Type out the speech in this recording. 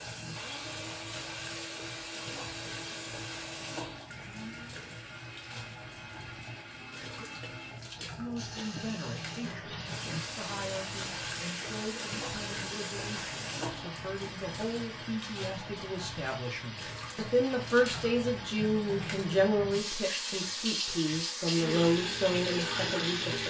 Most inveterate hatred against the hierarchy and slow to become liberation of hurting the whole ecclesiastical establishment. Within the first days of June, you can generally pick some sweet peas from the rows sown in the second week of